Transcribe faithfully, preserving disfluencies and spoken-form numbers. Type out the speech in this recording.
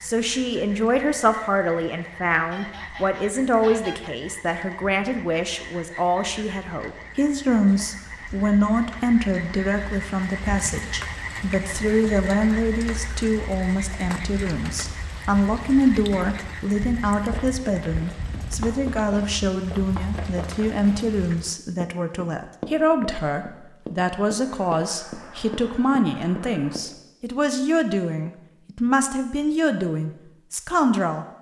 So she enjoyed herself heartily and found, what isn't always the case, that her granted wish was all she had hoped. His rooms were not entered directly from the passage, but through the landlady's two almost empty rooms. Unlocking a door leading out of his bedroom, Svidrigailov showed Dunya the two empty rooms that were to let. He robbed her. That was the cause. He took money and things. It was your doing. It must have been your doing. Scoundrel!